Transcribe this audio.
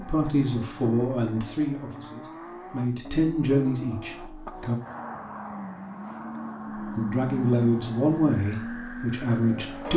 Parties of 4 and 3 officers made 10 journeys each, and dragging loads one way which averaged